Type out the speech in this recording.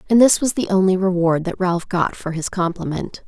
and this was the only reward that Ralph got for his compliment.